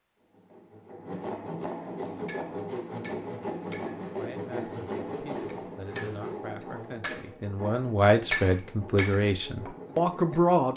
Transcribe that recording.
White Mexican people that is in our Africa country in one widespread conflagration. Walk abroad